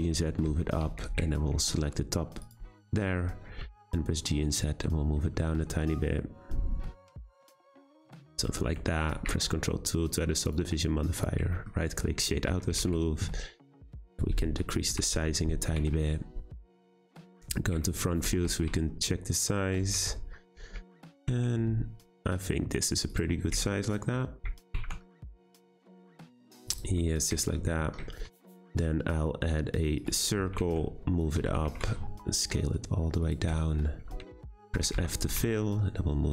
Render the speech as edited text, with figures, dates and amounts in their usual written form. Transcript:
and Z, move it up, and then we'll select the top there and press G and Z, and we'll move it down a tiny bit. Something like that. Press Ctrl 2 to add a subdivision modifier. Right click, shade outer smooth. We can decrease the sizing a tiny bit. Go into front view so we can check the size. And I think this is a pretty good size like that. Yes, just like that. Then I'll add a circle, move it up, scale it all the way down. Press F to fill, and then we'll move